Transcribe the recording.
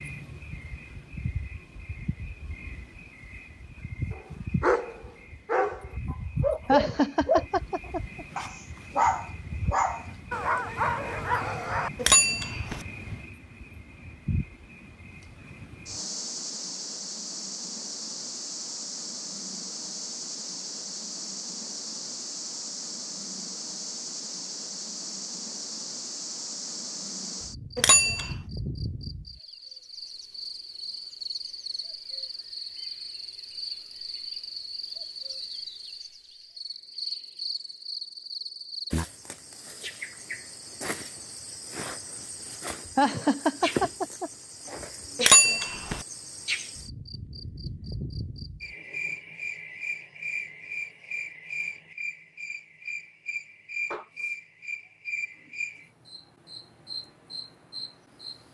(no speech)